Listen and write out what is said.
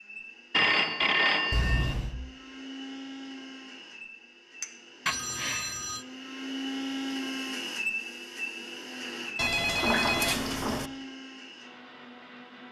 (no speech)